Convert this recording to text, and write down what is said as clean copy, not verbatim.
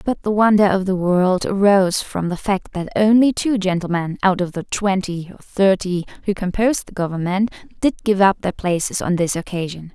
But the wonder of the world arose from the fact that only 2 gentlemen out of the 20 or 30 who composed the government did give up their places on this occasion.